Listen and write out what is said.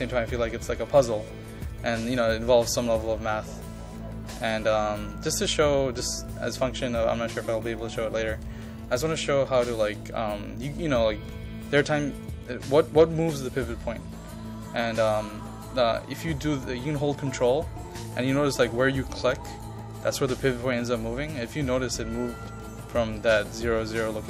At the same time, I feel like it's like a puzzle, and you know, it involves some level of math. And just to show, just as function of, I'm not sure if I'll be able to show it later, I just want to show how to like, you know, like there are times, what moves the pivot point, and if you do, you can hold control, and you notice like where you click, that's where the pivot point ends up moving. If you notice, it moved from that 0, 0 location.